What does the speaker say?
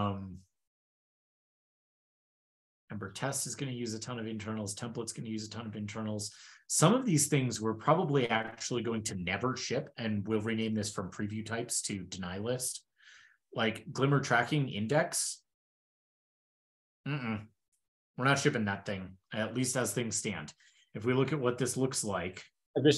Ember Test is going to use a ton of internals. Template's going to use a ton of internals. Some of these things we're probably actually going to never ship, and we'll rename this from preview types to deny list. Like Glimmer Tracking Index. We're not shipping that thing, at least as things stand. If we look at what this looks like,